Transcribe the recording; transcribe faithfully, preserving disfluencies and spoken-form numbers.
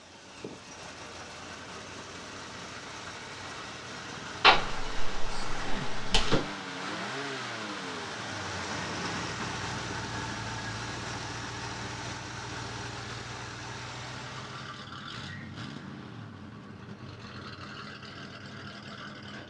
(no speech)